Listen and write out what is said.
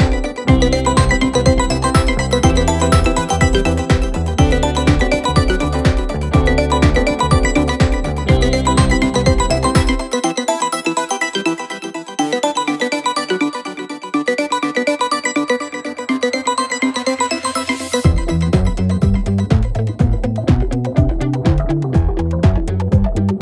(no speech)